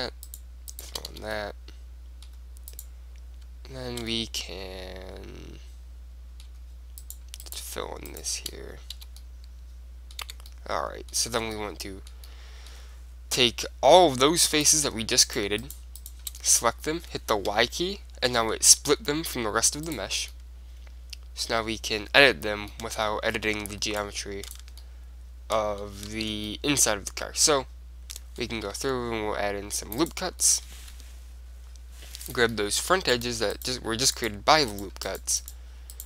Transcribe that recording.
that, throw in that, and then we can fill in this here. Alright, so then we want to take all of those faces that we just created, select them, hit the Y key, and now it split them from the rest of the mesh. So now we can edit them without editing the geometry of the inside of the car. So we can go through and we'll add in some loop cuts, grab those front edges that were just created by the loop cuts,